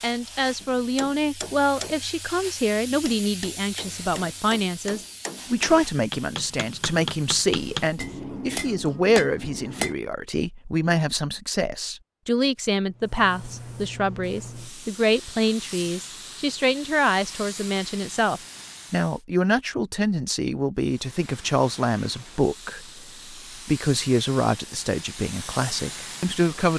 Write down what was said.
And as for Leone, well, if she comes here, nobody need be anxious about my finances. We try to make him understand, to make him see, and if he is aware of his inferiority, we may have some success. Julie examined the paths, the shrubberies, the great plane trees. She straightened her eyes towards the mansion itself. Now, your natural tendency will be to think of Charles Lamb as a book, because he has arrived at the stage of being a classic. Seems to have covered